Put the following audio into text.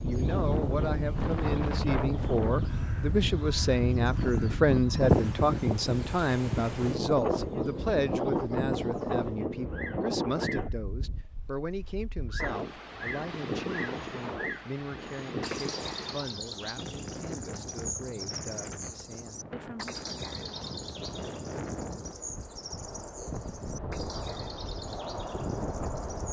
You know what I have come in this evening for? The bishop was saying after the friends had been talking some time about the results of the pledge with the Nazareth Avenue people. Chris must have dozed, for when he came to himself, the light had changed and men were carrying a big bundle wrapped in canvas to a grave dug in the sand. From